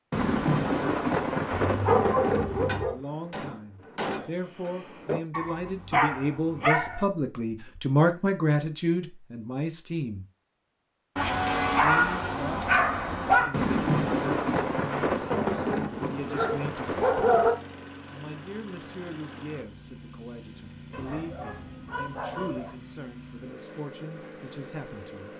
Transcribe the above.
a long time. Therefore, I am delighted to be able thus publicly to mark my gratitude and my esteem. My dear Monsieur Louvière, said the coadjutor, believe me, I am truly concerned for the misfortune which has happened to you.